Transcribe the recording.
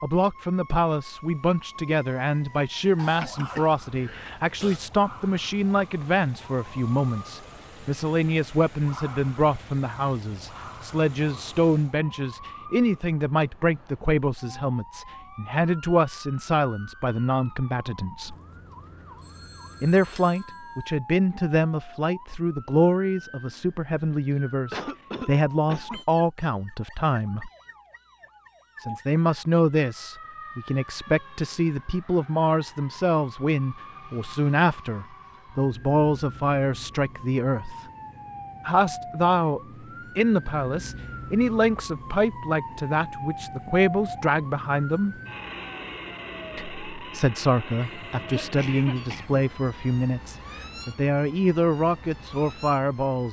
A block from the palace we bunched together and, by sheer mass and ferocity, actually stopped the machine-like advance for a few moments. Miscellaneous weapons had been brought from the houses, sledges, stone benches, anything that might break the Quabos' helmets, and handed to us in silence by the non-combatants. In their flight, which had been to them a flight through the glories of a super-heavenly universe, they had lost all count of time. Since they must know this, we can expect to see the people of Mars themselves when, or soon after, those balls of fire strike the earth. Hast thou, in the palace, any lengths of pipe like to that which the Quabos drag behind them? Said Sarka, after studying the display for a few minutes, that they are either rockets or fireballs,